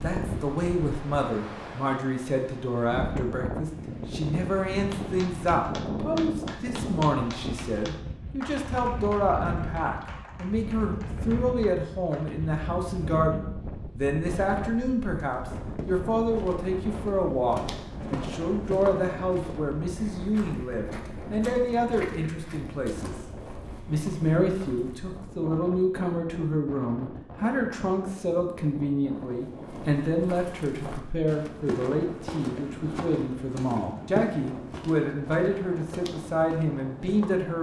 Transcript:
That's the way with Mother, Marjorie said to Dora after breakfast. She never ends things up. Suppose this morning, she said, you just help Dora unpack and make her thoroughly at home in the house and garden. Then this afternoon, perhaps, your father will take you for a walk and show Dora the house where Mrs. Ewing lived and any other interesting places. Mrs. Merrithew took the little newcomer to her room, had her trunk settled conveniently, and then left her to prepare for the late tea which was waiting for them all. Jackie, who had invited her to sit beside him and beamed at her